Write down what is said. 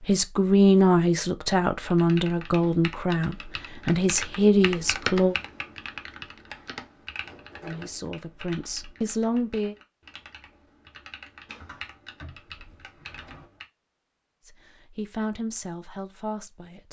His green eyes looked out from under a golden crown, and his hideous claws. And he saw the prince, his long beard, he found himself held fast by it.